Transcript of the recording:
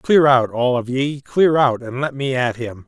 Clear out, all of ye, clear out, and let me at him.